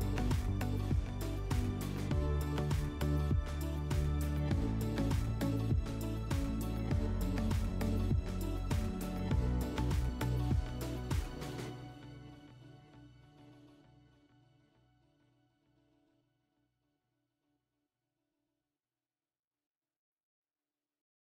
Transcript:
(no speech)